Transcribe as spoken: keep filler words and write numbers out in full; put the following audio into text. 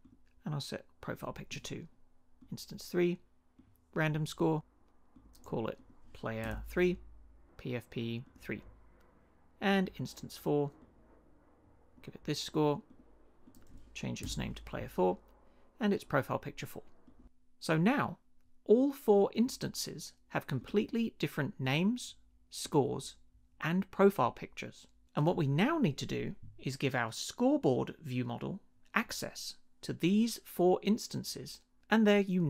and I'll set profile picture two, instance three, random score, call it player three, P F P three, and instance four, give it this score, change its name to player four, and its profile picture four. So now all four instances have completely different names, scores, and profile pictures. And what we now need to do is give our scoreboard view model access to these four instances and their unique